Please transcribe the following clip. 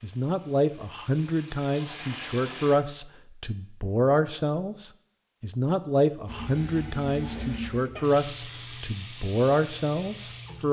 Is not life 100 times too short for us to bore ourselves? Is not life 100 times too short for us to bore ourselves?